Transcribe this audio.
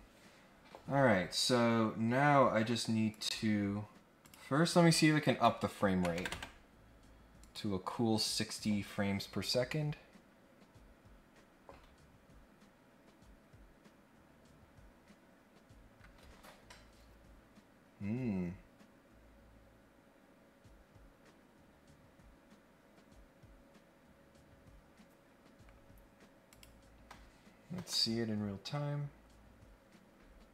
Alright, so now I just need to... First, let me see if I can up the frame rate to a cool 60 frames per second. Let's see it in real time.